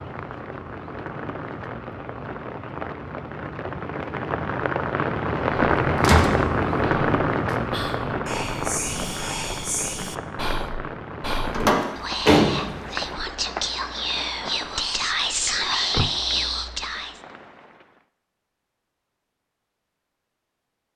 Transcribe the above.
(no speech)